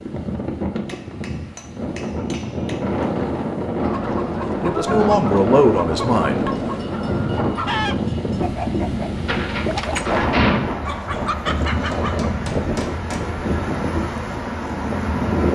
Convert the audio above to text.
It was no longer a load on his mind.